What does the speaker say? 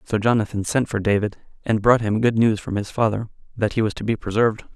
So Jonathan sent for David, and brought him good news from his father, that he was to be preserved.